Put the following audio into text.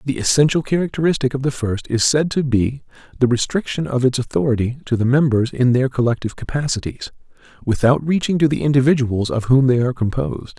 The essential characteristic of the first is said to be the restriction of its authority to the members in their collective capacities, without reaching to the individuals of whom they are composed.